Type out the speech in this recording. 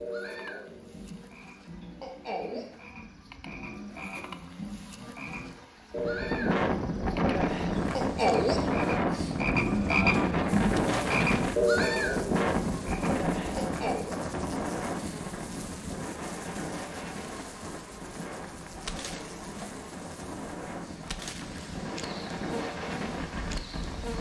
(no speech)